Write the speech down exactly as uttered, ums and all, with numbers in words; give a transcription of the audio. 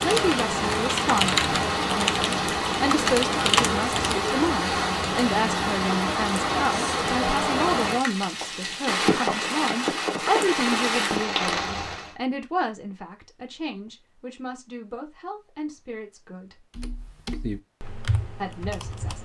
When the vessel was strong and disposed to his master's command, and as to her young friend's house, by passing all the warm months with her French wine, every danger would be avoided, and it was, in fact, a change which must do both health and spirits good. Steve had no success.